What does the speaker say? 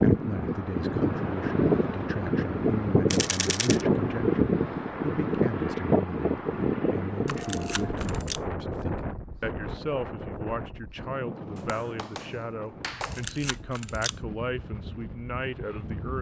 Today's controversial myth, detraction, or whether a malicious conjecture could be canvassed and proven, and those who are drifting off course of thinking. That yourself, if you've watched your child through the valley of the shadow and seen it come back to life and sweep night out of the earth